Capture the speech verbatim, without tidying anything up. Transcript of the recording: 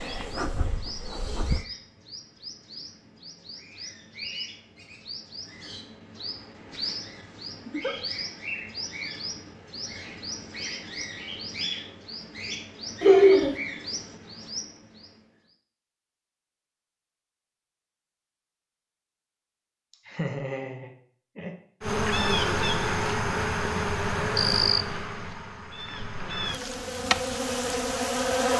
(no speech)